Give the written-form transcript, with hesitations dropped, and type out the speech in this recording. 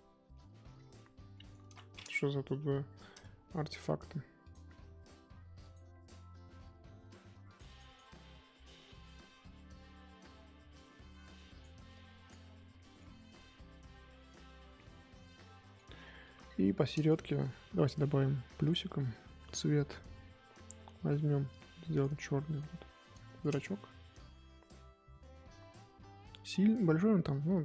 Що за тут артефакти? И посередке давайте добавим плюсиком цвет. Возьмем, сделаем черный зрачок. Сильно большой он там, ну,